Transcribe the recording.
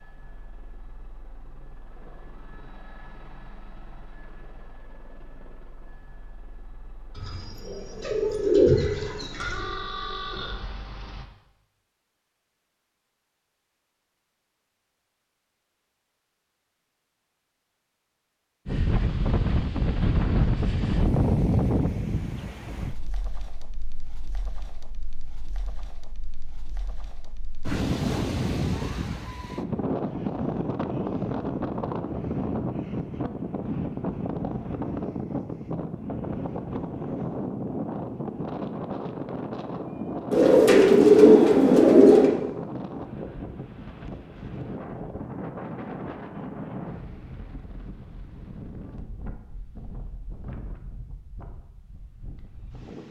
(no speech)